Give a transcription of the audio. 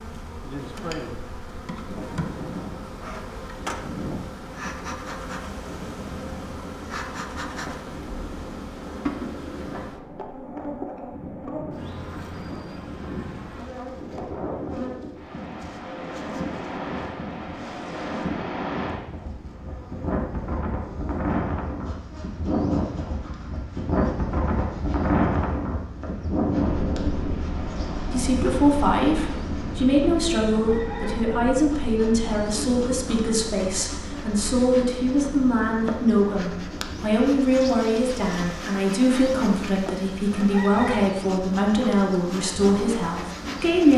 Didn't spray them. Before 5, she made no struggle, but her eyes of pale and terror saw the speaker's face, and saw that he was the man that knew him. My only real worry is Dan, and I do feel confident that if he can be well cared for, the Mountain Ale will restore his health.